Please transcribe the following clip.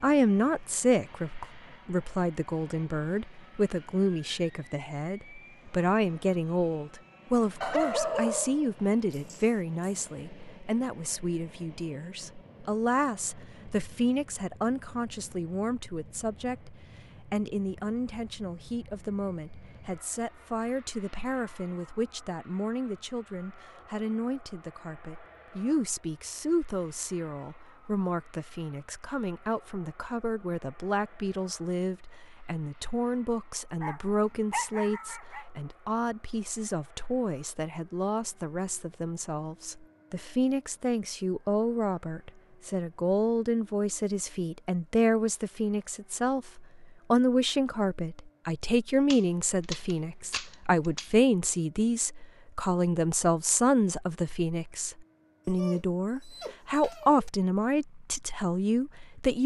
"I am not sick," replied the golden bird, with a gloomy shake of the head, "but I am getting old." "Well, of course, I see you've mended it very nicely, and that was sweet of you, dears." Alas! The phoenix had unconsciously warmed to its subject, and in the unintentional heat of the moment had set fire to the paraffin with which that morning the children had anointed the carpet. "You speak sooth, O Cyril," remarked the phoenix, coming out from the cupboard where the black beetles lived, and the torn books and the broken slates and odd pieces of toys that had lost the rest of themselves. "The phoenix thanks you, O Robert," said a golden voice at his feet, and there was the phoenix itself, on the wishing carpet. "I take your meaning," said the phoenix. "I would fain see these, calling themselves sons of the phoenix." Opening the door, "How often am I to tell you that you